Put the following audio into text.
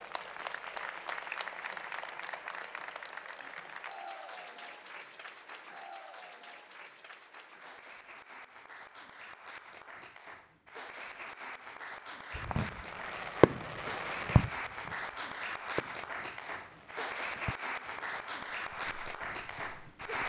(no speech)